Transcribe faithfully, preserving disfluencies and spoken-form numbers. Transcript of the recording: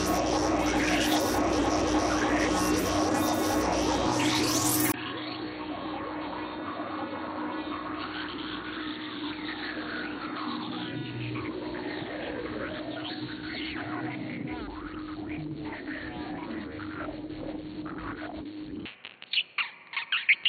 (no speech)